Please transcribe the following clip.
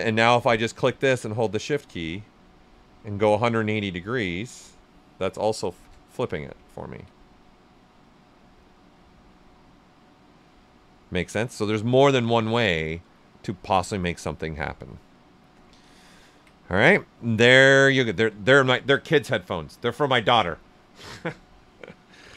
And now if I just click this and hold the shift key and go 180 degrees, that's also flipping it for me. Make sense? So there's more than one way to possibly make something happen. All right, there you go. They're kids' headphones. They're for my daughter.